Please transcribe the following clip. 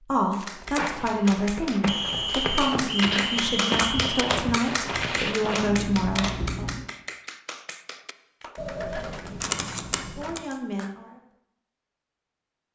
Ah, that's quite another thing. But promise me that you should not be told tonight that you will go tomorrow. Four young men are